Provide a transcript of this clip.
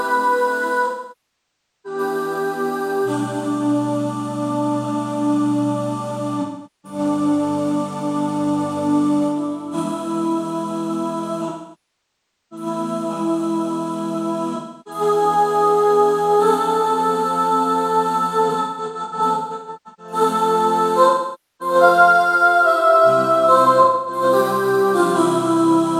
(no speech)